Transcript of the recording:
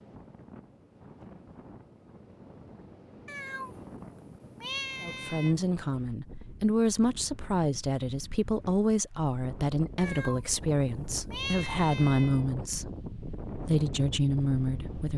Friends in common, and were as much surprised at it as people always are at that inevitable experience. I've had my moments, Lady Georgina murmured with her